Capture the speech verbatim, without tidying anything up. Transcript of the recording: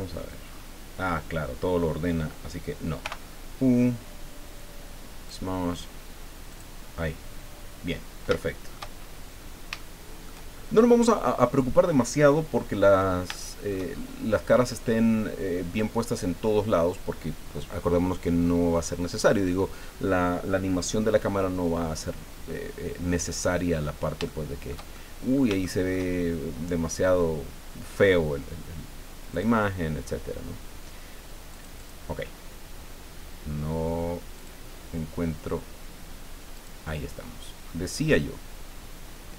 Vamos a ver. Ah, claro, todo lo ordena, así que no. Un smash. Ahí. Bien, perfecto. No nos vamos a, a preocupar demasiado porque las, eh, las caras estén eh, bien puestas en todos lados, porque pues, acordémonos que no va a ser necesario. Digo, la, la animación de la cámara no va a ser eh, eh, necesaria, la parte pues de que, uy, ahí se ve demasiado feo el, el, el, la imagen, etcétera, ¿no? Ok. No encuentro. Ahí estamos. Decía yo